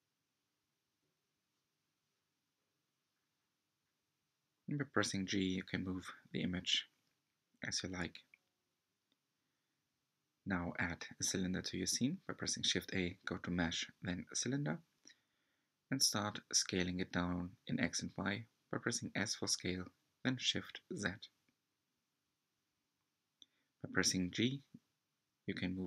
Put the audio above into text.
And by pressing G, you can move the image as you like. Now add a cylinder to your scene by pressing Shift A, go to Mesh, then Cylinder, and start scaling it down in X and Y by pressing S for scale, then Shift Z. By pressing G, you can move